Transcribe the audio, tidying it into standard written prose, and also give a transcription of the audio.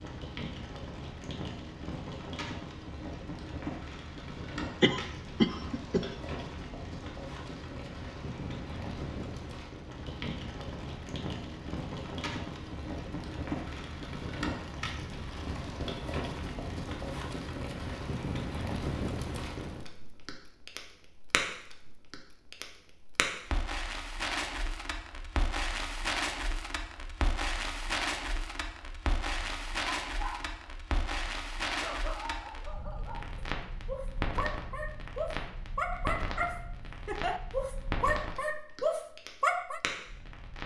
(no speech)